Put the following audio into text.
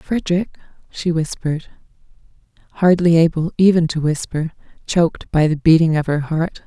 "Frederick," she whispered, hardly able even to whisper, choked by the beating of her heart.